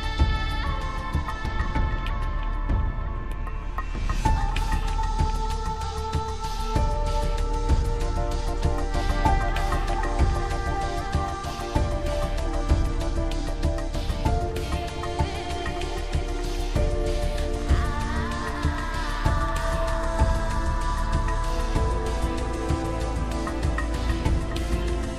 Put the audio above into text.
(no speech)